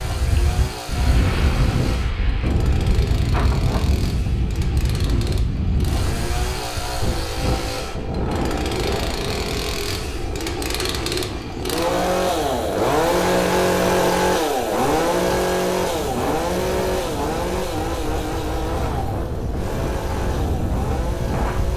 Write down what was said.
(no speech)